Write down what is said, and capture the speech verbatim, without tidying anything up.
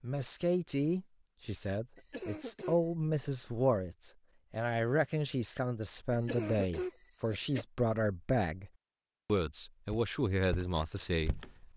"Miss Katy," she said, "it's old Missus Worrett, and I reckon she's come to spend the day, for she's brought her bag." Words, it was sure he heard his master say,